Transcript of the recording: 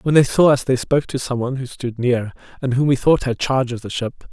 When they saw us, they spoke to someone who stood near, and whom we thought had charge of the ship.